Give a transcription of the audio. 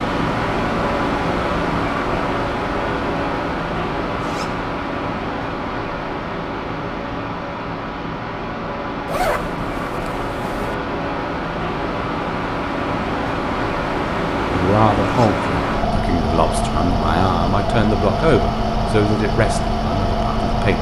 Rather halting, looking at the lobster under my arm, I turned the block over so that it rested